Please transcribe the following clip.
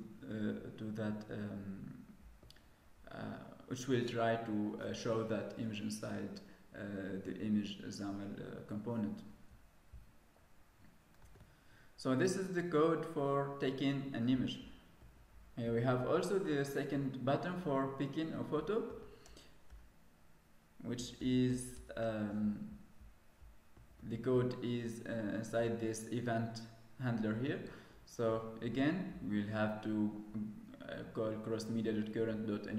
that, which will try to show that image inside the image XAML component. So this is the code for taking an image. We have also the second button for picking a photo, which is the code is inside this event handler here. So again, we'll have to call crossmedia.current.initialize